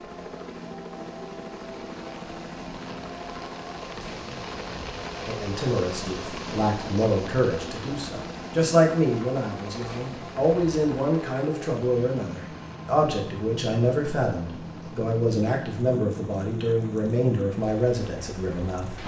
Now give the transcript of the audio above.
And Timuresti lacked the moral courage to do so. Just like me when I was young, always in one kind of trouble or another, object of which I never fathomed, though I was an active member of the body during the remainder of my residence at Rivermouth.